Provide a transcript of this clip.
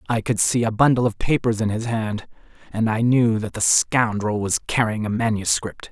I could see a bundle of papers in his hand, and I knew that the scoundrel was carrying a manuscript.